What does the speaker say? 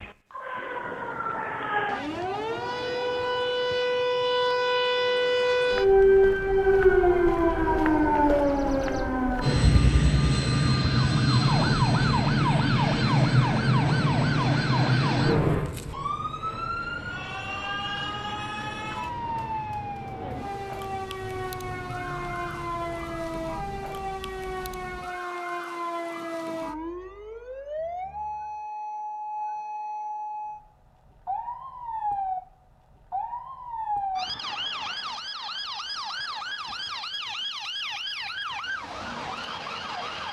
(no speech)